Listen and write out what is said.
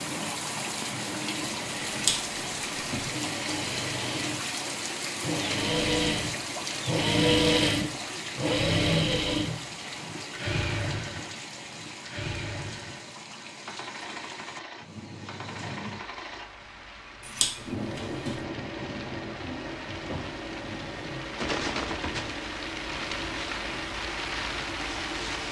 (no speech)